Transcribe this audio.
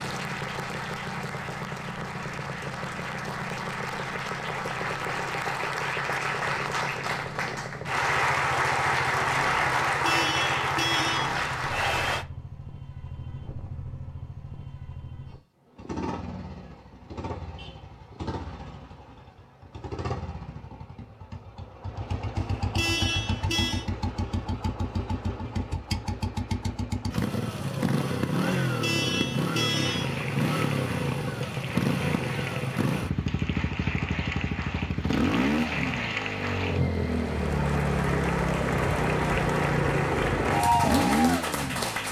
(no speech)